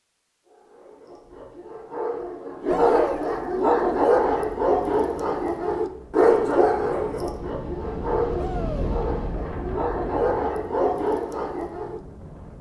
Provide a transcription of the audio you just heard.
(no speech)